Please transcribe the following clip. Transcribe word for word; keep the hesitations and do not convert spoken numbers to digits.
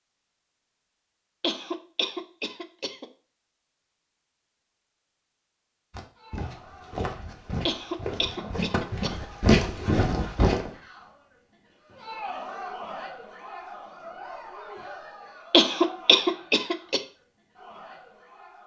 (no speech)